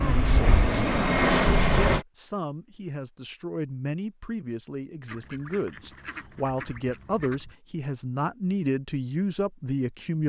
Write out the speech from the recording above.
resource. To get some, he has destroyed many previously existing goods, while to get others, he has not needed to use up the accumulated